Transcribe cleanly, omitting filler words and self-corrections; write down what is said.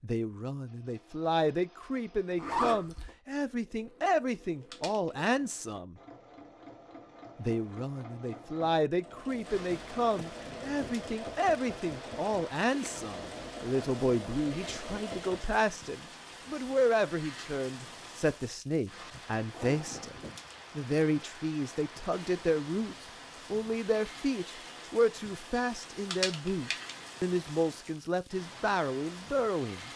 They run and they fly, they creep and they come. Everything, all and some. They run and they fly, they creep and they come. Everything, all and some. Little Boy Blue, he tried to go past him, but wherever he turned, sat the snake and faced him. The very trees, they tugged at their roots, only their feet were too fast in their boots. And his moleskins left his burrowing,